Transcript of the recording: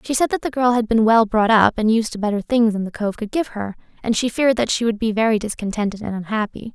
She said that the girl had been well brought up and used to better things than the Cove could give her, and she feared that she would be very discontented and unhappy.